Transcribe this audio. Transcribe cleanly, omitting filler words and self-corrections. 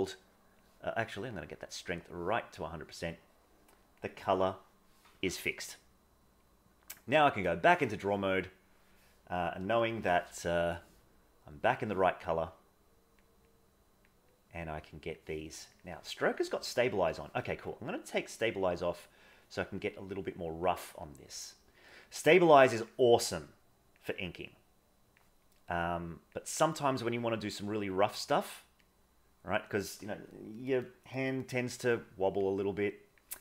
actually I'm going to get that strength right to 100%. The color is fixed. Now I can go back into draw mode, and knowing that I'm back in the right color, and I can get these. Now, stroke has got stabilize on. Okay, cool. I'm going to take stabilize off so I can get a little bit more rough on this. Stabilize is awesome for inking. But sometimes when you want to do some really rough stuff, right, because you know your hand tends to wobble a little bit,